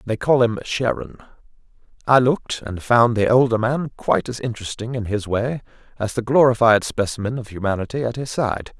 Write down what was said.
They call him Sharon. I looked and found the older man quite as interesting in his way as the glorified specimen of humanity at his side.